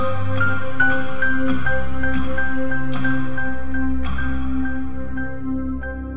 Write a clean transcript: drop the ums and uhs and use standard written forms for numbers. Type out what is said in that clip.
(no speech)